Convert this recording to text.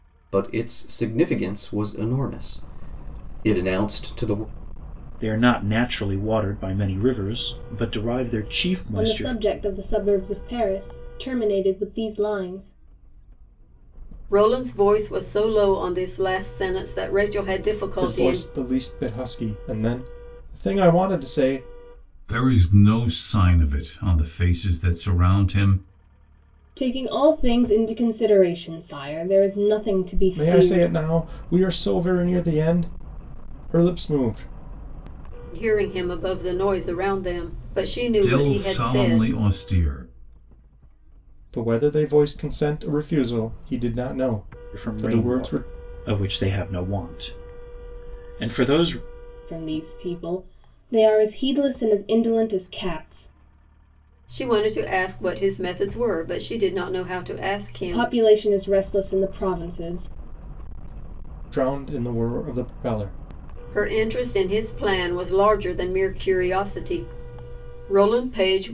But its significance was enormous. It announced to the world, "They are not naturally watered by many rivers, but derive their chief moisture..." On the subject of the suburbs of Paris, terminated with these lines. Roland's voice was so low on this last sentence that Rachel had difficulty in... His voice the least bit husky, and then, the thing I wanted to say... There is no sign of it on the faces that surround him. Taking all things into consideration, sire, there is nothing to be feared. May I say it now? We are so very near the end. Her lips moved. Hearing him above the noise around them, but she knew what he had solemnly said. Austere. But whether they voiced consent or refusal, he did not know. From for the words were... of which they have no want. And for those... From these people, they are as heedless and as indolent as cats. She wanted to ask what his methods were, but she did not know how to ask him. Population is restless in the provinces. Drowned in the whir of the propeller. Her interest in his plan was larger than mere curiosity. Roland Page